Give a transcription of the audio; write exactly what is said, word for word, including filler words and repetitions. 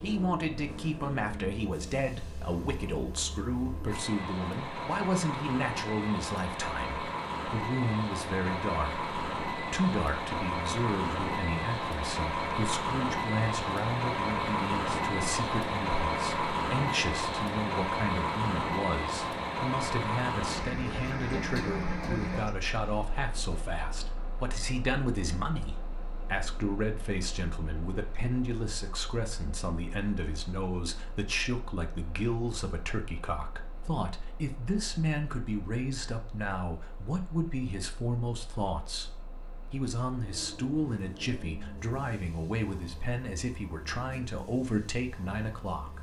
He wanted to keep him after he was dead. A wicked old screw, pursued the woman. Why wasn't he natural in his lifetime? The room was very dark. Too dark to be observed with any accuracy. The Scrooge glanced round it in obedience to a secret impulse, anxious to know what kind of room it was. He must have had a steady hand at the trigger to have got a shot off half so fast. What has he done with his money? Asked a red-faced gentleman with a pendulous excrescence on the end of his nose that shook like the gills of a turkey-cock. Thought, if this man could be raised up now, what would be his foremost thoughts? He was on his stool in a jiffy, driving away with his pen as if he were trying to overtake nine o'clock.